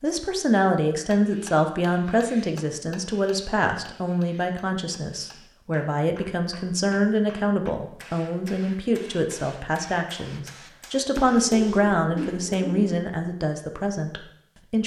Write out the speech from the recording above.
This personality extends itself beyond present existence to what is past only by consciousness, whereby it becomes concerned and accountable, owns and imputes to itself past actions, just upon the same ground and for the same reason as it does the present.